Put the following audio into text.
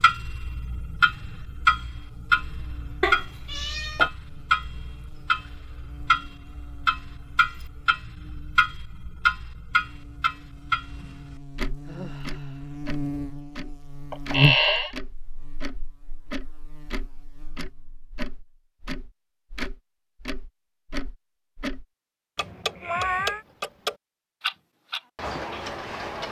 (no speech)